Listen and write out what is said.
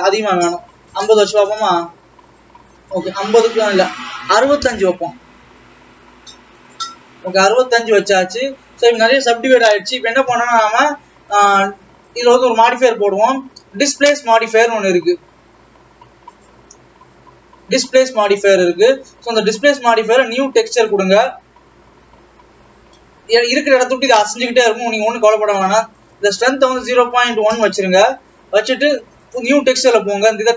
அதிகமாக வேணும். 50 வச்சு பார்ப்போமா? ஓகே, 50க்கும் இல்லை, 65 வைப்போம். ஓகே, 65 வச்சாச்சு. ஸோ இப்போ நிறைய சப்டிவைட் ஆயிடுச்சு. இப்போ என்ன பண்ணோம்னா நாம இதில் வந்து ஒரு மாடிஃபையர் போடுவோம். டிஸ்பிளேஸ் மாடிஃபையர் ஒன்று இருக்கு. டிஸ்பிளேஸ் மாடிஃபையர் இருக்கு. ஸோ அந்த டிஸ்பிளேஸ் மாடிஃபையர் நியூ டெக்ஸ்சர் கொடுங்க. இருக்கிற இடத்த விட்டு இது அசைஞ்சுக்கிட்டே இருக்கும், நீங்க ஒன்றும் கவலைப்பட வேணாம். இந்த ஸ்ட்ரென்த்தை வந்து 0.1 வச்சிருங்க. வச்சுட்டு நியூ டெக்ஸ்சர்ல போங்க.